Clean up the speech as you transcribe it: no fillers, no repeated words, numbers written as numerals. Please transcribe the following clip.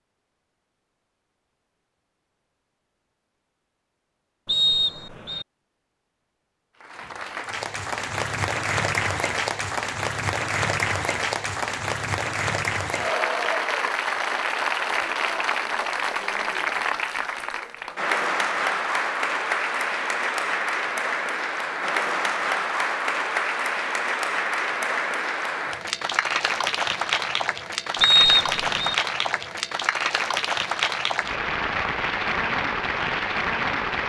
(no speech)